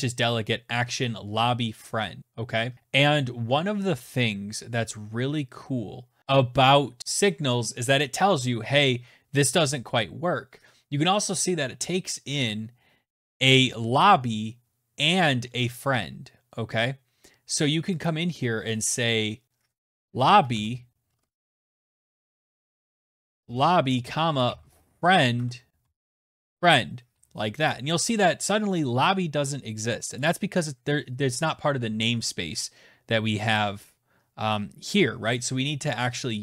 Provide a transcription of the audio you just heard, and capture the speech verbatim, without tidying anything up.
is delegate action lobby friend. Okay. And one of the things that's really cool about Signals is that it tells you, hey, this doesn't quite work. You can also see that it takes in a lobby and a friend. Okay. So you can come in here and say lobby, lobby, comma, friend, friend, like that. And you'll see that suddenly lobby doesn't exist. And that's because there, it's not part of the namespace that we have um, here, right? So we need to actually